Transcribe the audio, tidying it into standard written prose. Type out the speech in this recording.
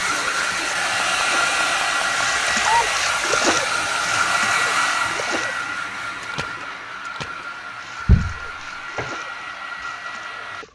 (no speech)